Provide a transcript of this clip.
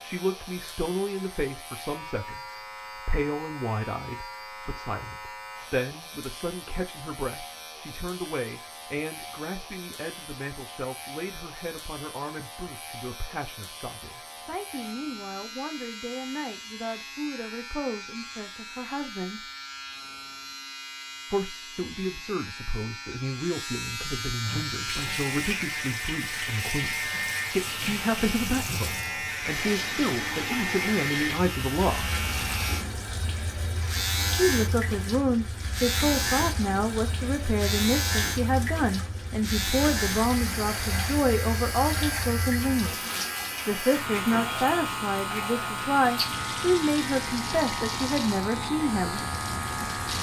She looked me stonily in the face for some seconds, pale and wide-eyed, but silent. Then, with a sudden catch in her breath, she turned away, and, grasping the edge of the mantel shelf, laid her head upon her arm and burst into a passion of sobbing. Psyche, meanwhile, wandered day and night without food or repose in search of her husband. Of course, it would be absurd to suppose that any real feeling could have been engendered by so ridiculously brief an acquaintance. Yet she happened to the best of us, and she is still an innocent man in the eyes of the law. Heedless of his wound, his whole thought now was to repair the mischief he had done, and he poured the balmy drops of joy over all his broken wings. The sisters, not satisfied with this reply, soon made her confess that she had never seen him.